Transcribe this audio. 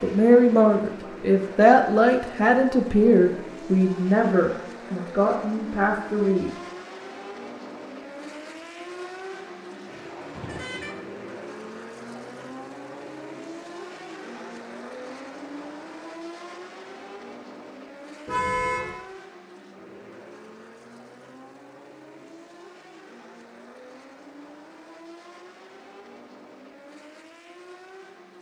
But Mary Margaret, if that light hadn't appeared, we'd never have gotten past the reed.